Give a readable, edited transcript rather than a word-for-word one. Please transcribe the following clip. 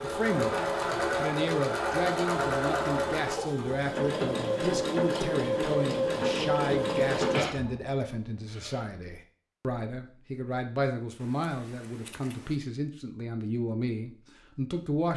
Framework. When they were dragging the leaking gas cylinder after it, like a brisk little terrier throwing a shy, gas-distended elephant into society. Rider, he could ride bicycles for miles that would have come to pieces instantly under you or me, and took to wash